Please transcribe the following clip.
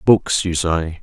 Books, you say?